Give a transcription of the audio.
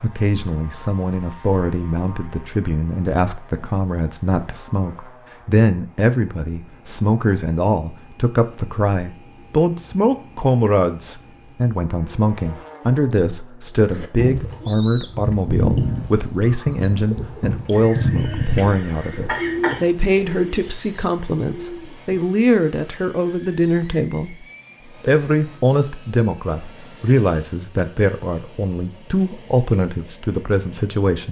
Occasionally, someone in authority mounted the tribune and asked the comrades not to smoke. Then everybody, smokers and all, took up the cry, "Don't smoke, comrades!" and went on smoking. Under this stood a big armored automobile with racing engine and oil smoke pouring out of it. They paid her tipsy compliments. They leered at her over the dinner table. Every honest Democrat realizes that there are only two alternatives to the present situation.